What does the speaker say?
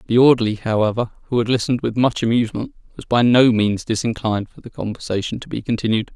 The orderly, however, who had listened with much amusement, was by no means disinclined for the conversation to be continued.